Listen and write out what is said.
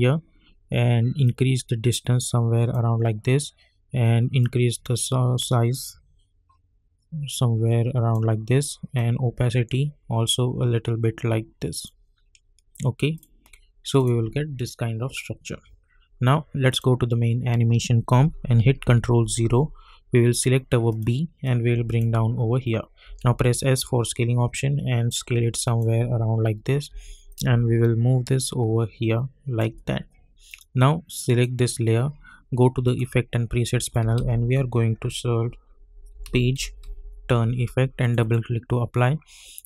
here and increase the distance somewhere around like this, and increase the size somewhere around like this, and opacity also a little bit like this. Okay, so we will get this kind of structure. Now let's go to the main animation comp and hit Ctrl+0. We will select our B and we will bring down over here. Now press S for scaling option and scale it somewhere around like this, and we will move this over here like that. Now select this layer, go to the effect and presets panel, and we are going to search page turn effect and double click to apply.